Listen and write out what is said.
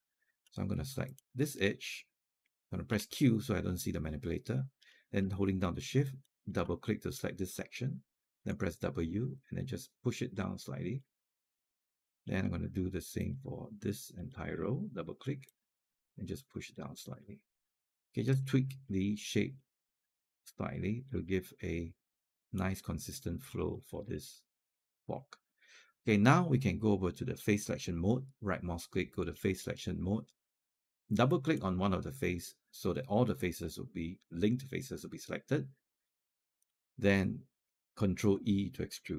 So I'm going to select this edge. I'm going to press Q so I don't see the manipulator. Then holding down the shift, double click to select this section. Then press W and then just push it down slightly. Then I'm going to do the same for this entire row. Double click and just push it down slightly. Okay, just tweak the shape slightly to give a nice consistent flow for this fork. Okay, now we can go over to the face selection mode. Right mouse click, go to face selection mode. Double click on one of the face so that all the faces will be linked faces will be selected. Then Control E to extrude.